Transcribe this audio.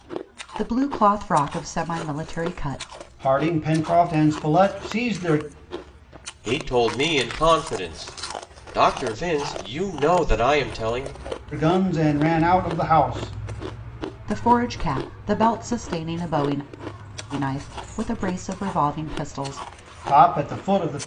The blue cloth frock of semi-military cut. Harding, Pencroft, and Spilett seized their... He told me in confidence. Dr. Vince, you know that I am telling... guns and ran out of the house. The forage cap, the belt sustaining a Bowie knife with a brace of revolving pistols. Top at the foot of the